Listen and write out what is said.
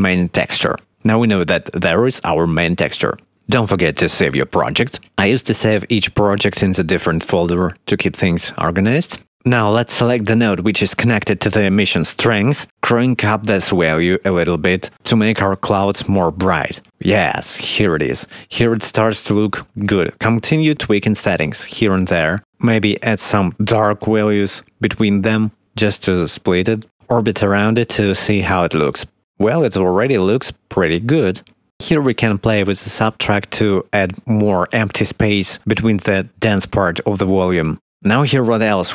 main texture. Now we know that there is our main texture. Don't forget to save your project. I used to save each project in a different folder to keep things organized. Now let's select the node which is connected to the emission strength, crank up this value a little bit to make our clouds more bright. Yes, here it is. Here it starts to look good. Continue tweaking settings here and there. Maybe add some dark values between them just to split it. Orbit around it to see how it looks. Well, it already looks pretty good. Here we can play with the subtract to add more empty space between the dense part of the volume. Now here what else